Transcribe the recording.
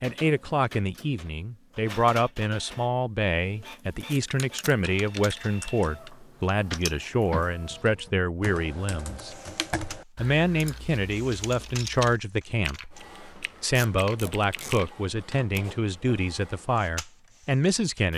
At 8 o'clock in the evening, they brought up in a small bay at the eastern extremity of Western Port, glad to get ashore and stretch their weary limbs. A man named Kennedy was left in charge of the camp. Sambo, the black cook, was attending to his duties at the fire, and Mrs. Kennedy